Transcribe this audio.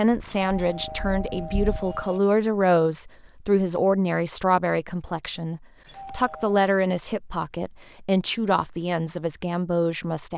Lieutenant Sandridge turned a beautiful couleur de rose through his ordinary strawberry complexion, tucked the letter in his hip pocket, and chewed off the ends of his gamboge mustache.